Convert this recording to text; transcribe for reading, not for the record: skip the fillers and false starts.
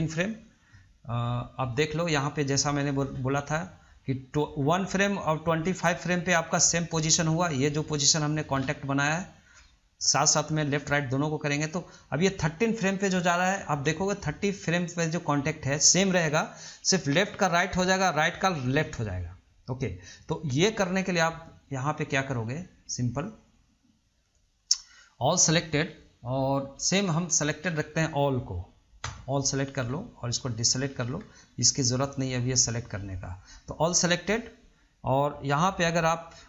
Frame. अब देख लो यहाँ पे जैसा मैंने बोला था कि 1 फ्रेम और 25 फ्रेम पे आपका सेम पोजीशन हुआ। ये जो पोजीशन हमने कॉन्टैक्ट बनाया है साथ साथ में लेफ्ट राइट दोनों को करेंगे। तो अब ये 13 फ्रेम पे जो जा रहा है आप देखोगे 30 फ्रेम पे जो कॉन्टैक्ट है सेम रहेगा, सिर्फ लेफ्ट का राइट हो जाएगा, राइट का लेफ्ट हो जाएगा। ओके, तो ये करने के लिए आप यहाँ पे क्या करोगे, सिंपल ऑल सेलेक्टेड, और सेम हम सेलेक्टेड रखते हैं ऑल को, ऑल सेलेक्ट कर लो और इसको डिससेलेक्ट कर लो, इसकी ज़रूरत नहीं है अभी ये सेलेक्ट करने का। तो ऑल सेलेक्टेड, और यहाँ पे अगर आप